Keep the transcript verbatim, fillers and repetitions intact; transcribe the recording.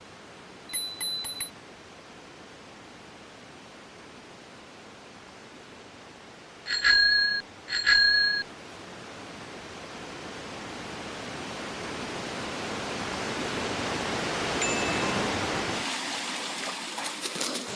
(no speech)